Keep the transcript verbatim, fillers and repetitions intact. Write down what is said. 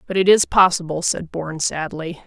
But it is possible, said Bourne sadly.